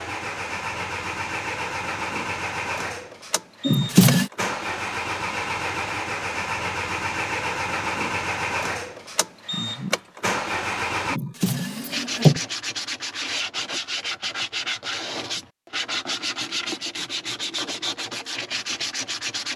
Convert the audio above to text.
(no speech)